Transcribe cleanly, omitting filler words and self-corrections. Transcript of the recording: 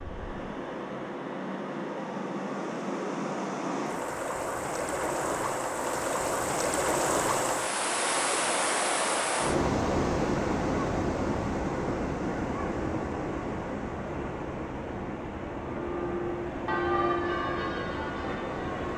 (no speech)